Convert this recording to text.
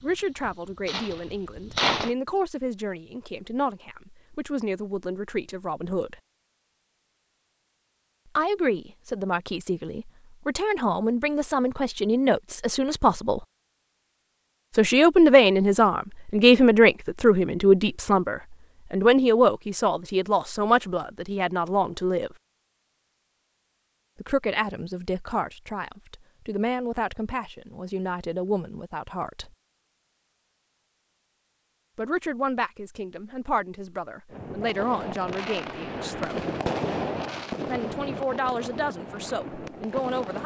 Richard travelled a great deal in England, and in the course of his journeying came to Nottingham, which was near the woodland retreat of Robin Hood. "I agree," said the Marquis eagerly. "Return home and bring the sum in question in notes as soon as possible." So she opened a vein in his arm, and gave him a drink that threw him into a deep slumber, and when he awoke he saw that he had lost so much blood that he had not long to live. The crooked atoms of Descartes triumphed. To the man without compassion was united a woman without heart. But Richard won back his kingdom and pardoned his brother, and later on John regained the English throne. Spending $24 a dozen for soap, and going over the